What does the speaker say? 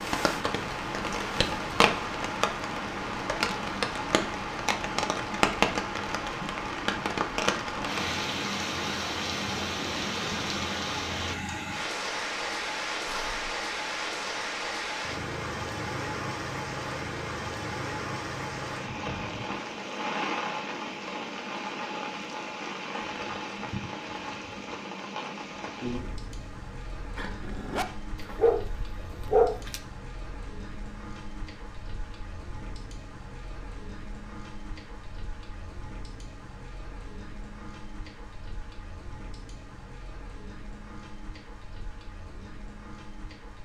(no speech)